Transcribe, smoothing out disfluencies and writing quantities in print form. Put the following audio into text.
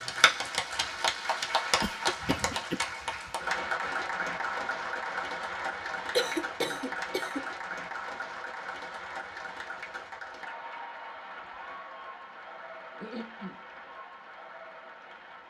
(no speech)